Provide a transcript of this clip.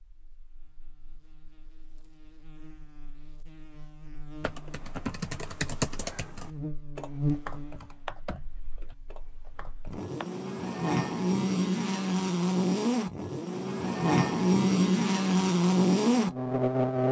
(no speech)